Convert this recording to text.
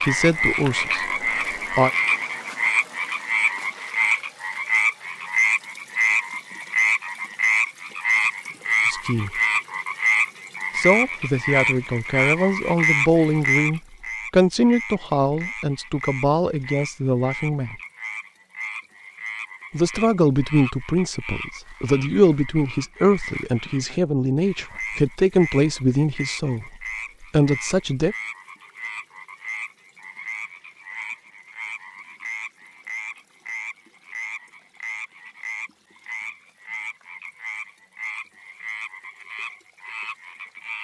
She said to Ursus, ski. So, the theatrical caravans on the bowling green continued to howl and to cabal against the laughing man. The struggle between two principles, the duel between his earthly and his heavenly nature, had taken place within his soul, and at such depth